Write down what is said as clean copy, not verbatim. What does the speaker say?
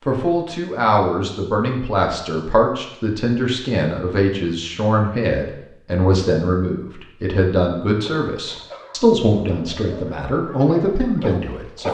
For full 2 hours the burning plaster parched the tender skin of H's shorn head and was then removed. It had done good service. Stills won't demonstrate the matter, only the pen can do it.